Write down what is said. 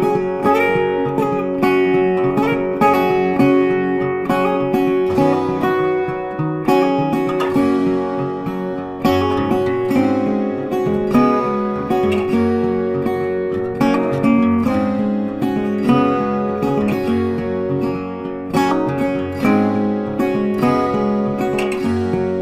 (no speech)